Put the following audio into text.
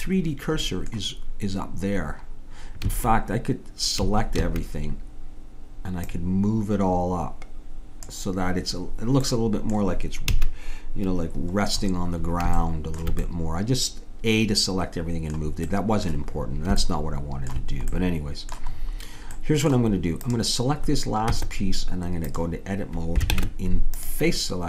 3D cursor is up there. In fact, I could select everything and I could move it all up so that it looks a little bit more like it's, you know, like resting on the ground a little bit more. I just to select everything and moved it. That wasn't important. That's not what I wanted to do. But anyways, here's what I'm going to do. I'm going to select this last piece and I'm going to go into edit mode, and in face select